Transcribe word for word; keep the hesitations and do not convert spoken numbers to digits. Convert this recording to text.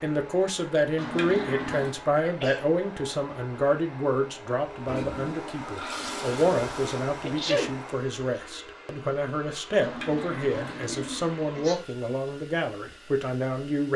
In the course of that inquiry, it transpired that owing to some unguarded words dropped by the underkeeper, a warrant was about to be issued for his arrest. When I heard a step overhead as of someone walking along the gallery, which I now knew